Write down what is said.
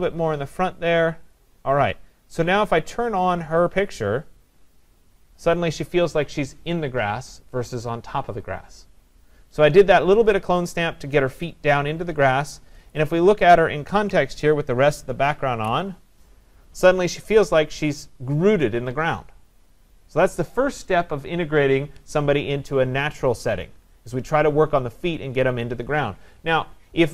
bit more in the front there. All right. So now if I turn on her picture, suddenly she feels like she's in the grass versus on top of the grass. So I did that little bit of clone stamp to get her feet down into the grass. And if we look at her in context here with the rest of the background on, suddenly she feels like she's rooted in the ground. So that's the first step of integrating somebody into a natural setting, is we try to work on the feet and get them into the ground. Now, if